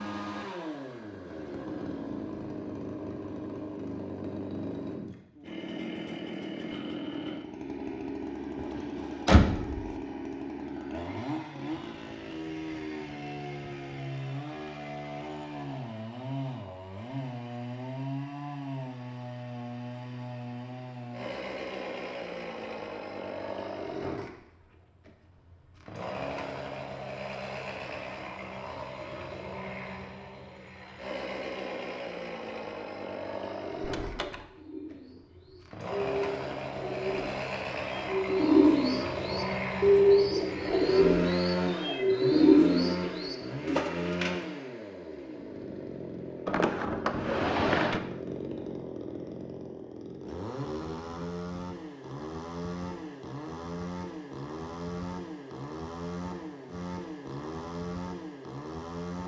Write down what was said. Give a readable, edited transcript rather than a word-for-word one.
(no speech)